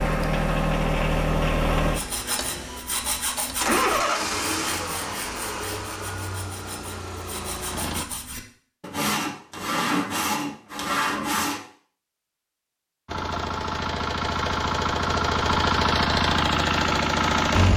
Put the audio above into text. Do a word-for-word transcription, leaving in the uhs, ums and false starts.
(no speech)